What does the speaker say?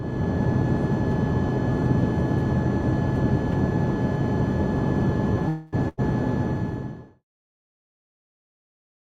(no speech)